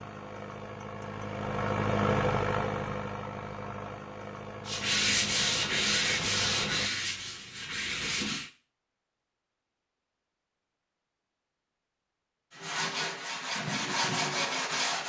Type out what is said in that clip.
(no speech)